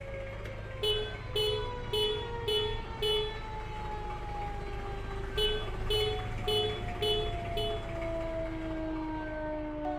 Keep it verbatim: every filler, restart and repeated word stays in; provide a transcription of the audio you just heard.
(no speech)